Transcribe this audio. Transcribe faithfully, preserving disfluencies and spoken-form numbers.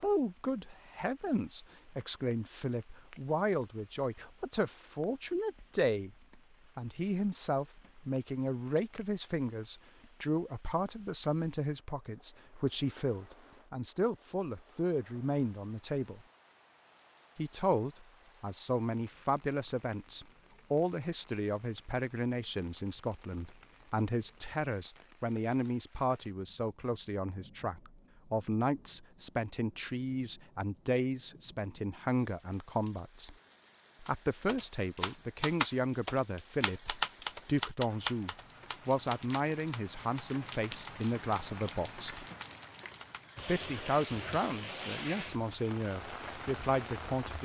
"Oh, good heavens!" exclaimed Philip, wild with joy, "what a fortunate day!" And he himself, making a rake of his fingers, drew a part of the sum into his pockets, which he filled, and still full a third remained on the table. He told, as so many fabulous events, all the history of his peregrinations in Scotland, and his terrors when the enemy's party was so closely on his track; of nights spent in trees, and days spent in hunger and combats. At the first table the king's younger brother, Philip, Duc d'Anjou, was admiring his handsome face in the glass of a box. "Fifty thousand crowns, yes, monseigneur," replied the Comte